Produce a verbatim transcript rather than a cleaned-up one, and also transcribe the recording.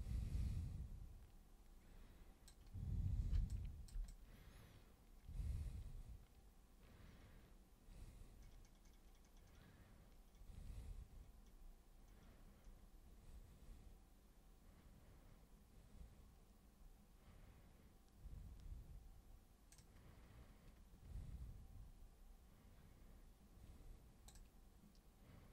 (no speech)